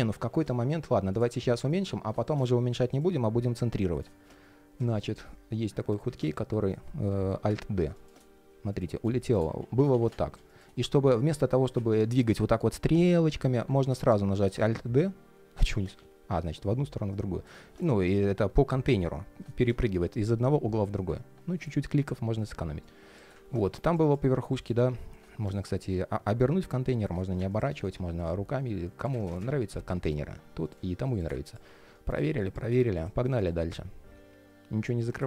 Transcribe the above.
в какой-то момент, ладно, давайте сейчас уменьшим, а потом уже уменьшать не будем, а будем центрировать. Значит, есть такой хуткей, который Alt-D. Смотрите, улетело. Было вот так. И чтобы вместо того, чтобы двигать вот так вот стрелочками, можно сразу нажать Alt-D. Значит, в одну сторону, в другую. Ну, и это по контейнеру перепрыгивает из одного угла в другой. Ну, чуть-чуть кликов можно сэкономить. Вот, там было по верхушке, да. Можно, кстати, обернуть в контейнер, можно не оборачивать, можно руками. Кому нравятся контейнеры, тут и тому и нравится. Проверили, погнали дальше. Ничего не закрывается.